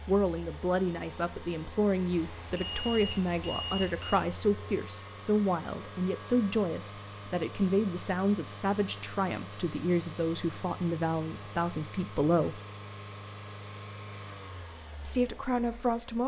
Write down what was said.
whirling the bloody knife up at the imploring youth, the victorious Magua uttered a cry so fierce, so wild, and yet so joyous, that it conveyed the sounds of savage triumph to the ears of those who fought in the valley 1,000 feet below. "Saved a crown of France tomorrow."